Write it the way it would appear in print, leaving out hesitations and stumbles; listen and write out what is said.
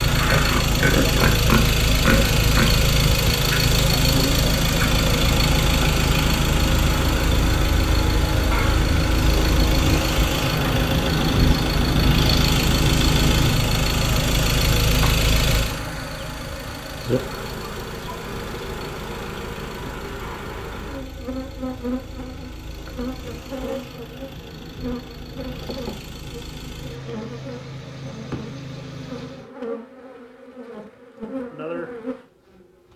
Another